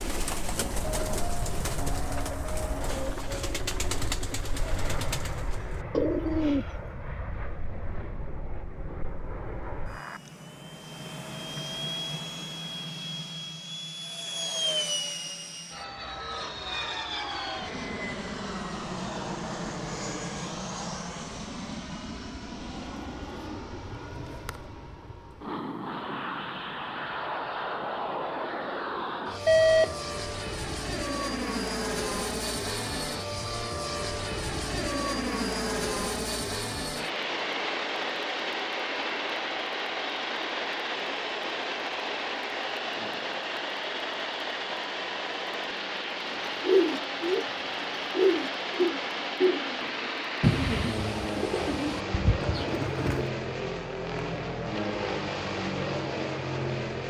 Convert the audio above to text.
(no speech)